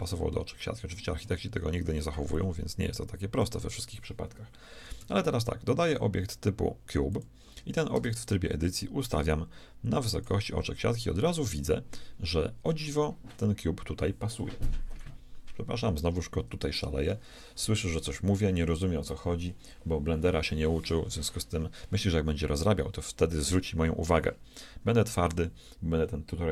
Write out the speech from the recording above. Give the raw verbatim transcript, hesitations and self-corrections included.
pasował do oczek siatki. Oczywiście architekci tego nigdy nie zachowują, więc nie jest to takie proste we wszystkich przypadkach. Ale teraz tak, dodaję obiekt typu cube i ten obiekt w trybie edycji ustawiam na wysokości oczek siatki. Od razu widzę, że o dziwo ten cube tutaj pasuje. Przepraszam, znowuż kod tutaj szaleje. Słyszy, że coś mówię, nie rozumie, o co chodzi, bo Blendera się nie uczył, w związku z tym myśli, że jak będzie rozrabiał, to wtedy zwróci moją uwagę. Będę twardy, będę ten tutorial